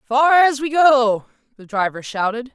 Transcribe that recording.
Far as we go, the driver shouted.